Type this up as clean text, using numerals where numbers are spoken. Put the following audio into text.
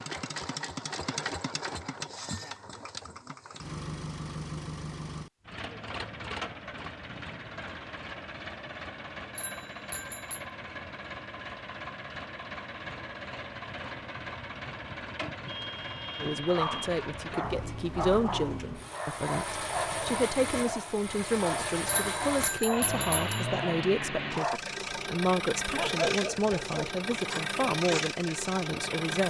He was willing to take what he could get to keep his own children. For that, she had taken Mrs. Thornton's remonstrance to the full as keenly to heart as that lady expected, and Margaret's passion at once mollified her visitor far more than any silence or reserve